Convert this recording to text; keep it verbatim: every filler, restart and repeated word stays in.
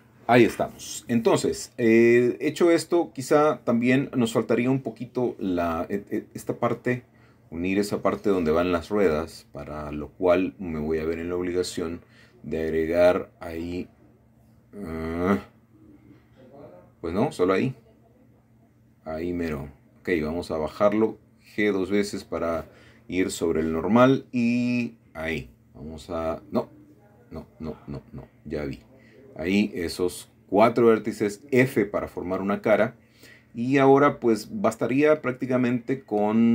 Ahí estamos. Entonces, eh, hecho esto, quizá también nos faltaría un poquito la, esta parte, unir esa parte donde van las ruedas, para lo cual me voy a ver en la obligación de agregar ahí, uh, pues no, solo ahí, ahí mero. Ok, vamos a bajarlo G dos veces para ir sobre el normal y ahí, vamos a, no, no, no, no, no, ya vi. Ahí esos cuatro vértices F para formar una cara. Y ahora pues bastaría prácticamente con